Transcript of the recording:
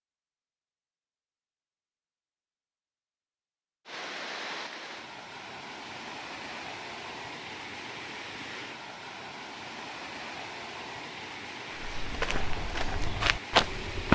(no speech)